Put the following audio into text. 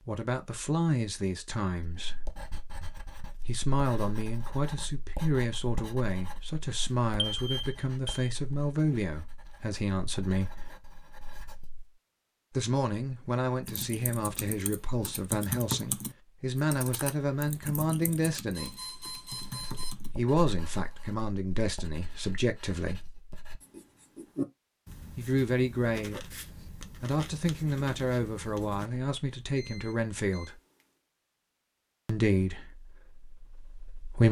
What about the flies these times? He smiled on me in quite a superior sort of way, such a smile as would have become the face of Malvolio, as he answered me. This morning, when I went to see him after his repulse of Van Helsing, his manner was that of a man commanding destiny. He was, in fact, commanding destiny, subjectively. He grew very grave, and after thinking the matter over for a while, he asked me to take him to Renfield. Indeed,